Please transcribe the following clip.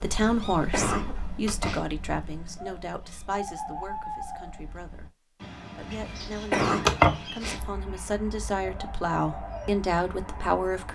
The town horse, used to gaudy trappings, no doubt despises the work of his country brother. But yet, now and then, comes upon him a sudden desire to plow, endowed with the power of